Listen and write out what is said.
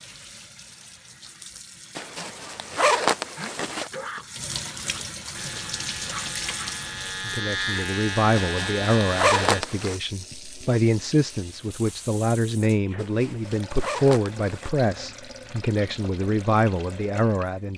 Connection with the revival of the Ararat investigation, by the insistence with which the latter's name had lately been put forward by the press in connection with the revival of the Ararat investigation.